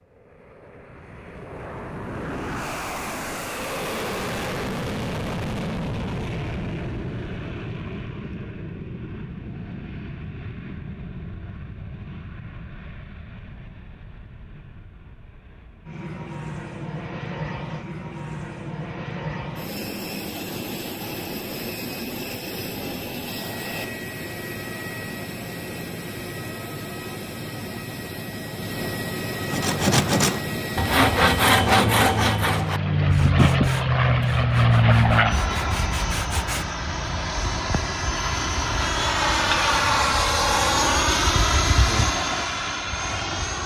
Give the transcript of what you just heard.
(no speech)